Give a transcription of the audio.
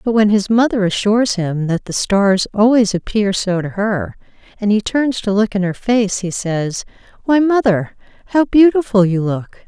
But when his mother assures him that the stars always appear so to her, and he turns to look in her face, he says, "Why, Mother, how beautiful you look!"